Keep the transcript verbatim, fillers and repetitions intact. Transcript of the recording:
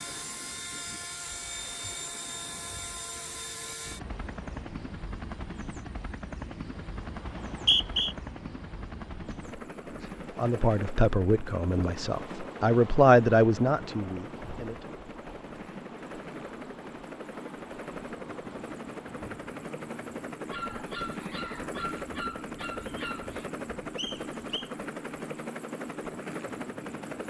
On the part of Pepper Whitcomb and myself, I replied that I was not too weak, and it